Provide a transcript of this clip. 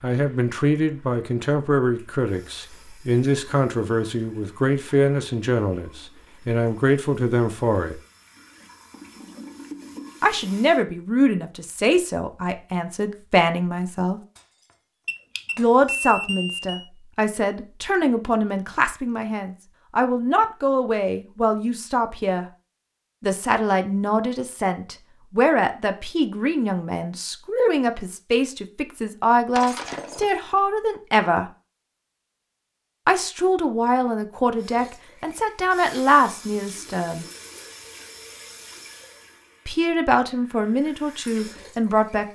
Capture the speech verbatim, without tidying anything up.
I have been treated by contemporary critics in this controversy with great fairness and gentleness, and I am grateful to them for it. I should never be rude enough to say so, I answered, fanning myself. Lord Southminster, I said, turning upon him and clasping my hands, I will not go away while you stop here. The satellite nodded assent, whereat the pea-green young man, screwing up his face to fix his eyeglass, stared harder than ever. I strolled a while on the quarter-deck and sat down at last near the stern. Peered about him for a minute or two and brought back